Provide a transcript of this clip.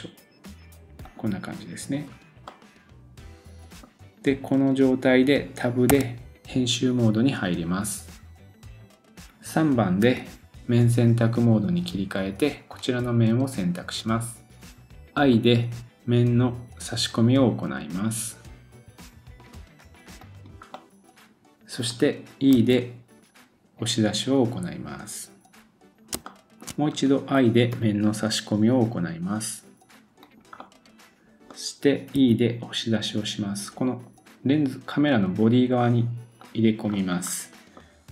こんな感じですね。で、この状態でタブで編集モードに入ります。3番で面選択モードに切り替えて、こちらの面を選択します。I で面の差し込みを行います。そして E で押し出しを行います。もう一度 I で面の差し込みを行います。そして E で押し出しをします。このレンズ、カメラのボディ側に入れ込みます。